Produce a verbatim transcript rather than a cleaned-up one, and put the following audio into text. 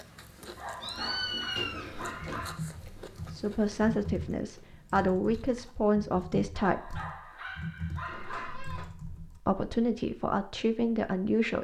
Supersensitiveness are the weakest points of this type. Opportunity for achieving the unusual